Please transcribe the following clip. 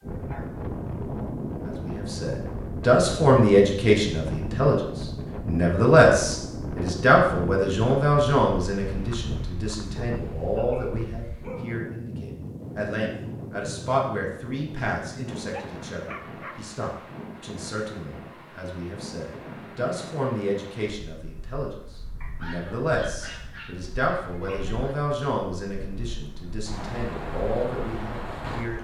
as we have said, does form the education of the intelligence. Nevertheless, it is doubtful whether Jean Valjean was in a condition to disentangle all that we have here indicated. At length, at a spot where 3 paths intersected each other, he stopped, which certainly, as we have said, does form the education of the intelligence. Nevertheless, it is doubtful whether Jean Valjean was in a condition to disentangle all that we have here